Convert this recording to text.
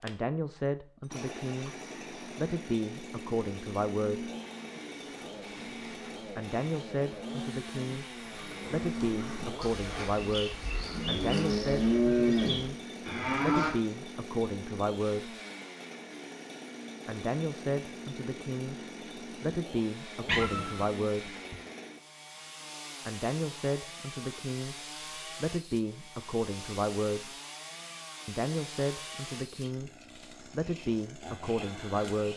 And Daniel said unto the king, Let it be according to thy word. And Daniel said unto the king, Let it be according to thy word. And Daniel said unto the king, Let it be according to thy word. And Daniel said unto the king, Let it be according to thy word. And Daniel said unto the king, Let it be according to thy word. And Daniel said unto the king, Let it be according to thy word.